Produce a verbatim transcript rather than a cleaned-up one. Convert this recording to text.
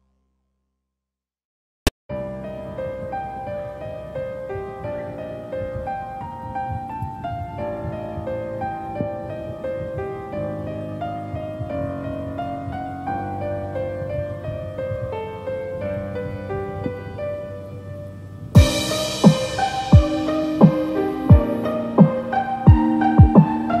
(no speech)